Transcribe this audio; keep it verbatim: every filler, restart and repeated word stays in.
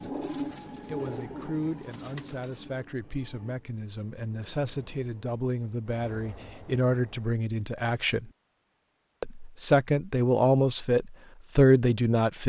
it was a crude and unsatisfactory piece of mechanism and necessitated doubling of the battery in order to bring it into action. Second, they will almost fit. Third, they do not fit.